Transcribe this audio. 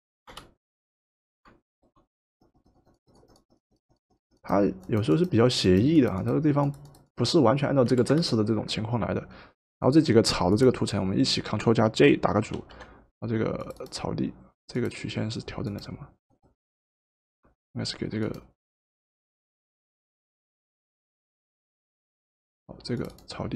它有时候是比较写意的啊，这个地方不是完全按照这个真实的这种情况来的。然后这几个草的这个图层，我们一起 Ctrl 加 J 打个主，然后这个草地这个曲线是调整的什么？应该是给这个，哦，这个草地。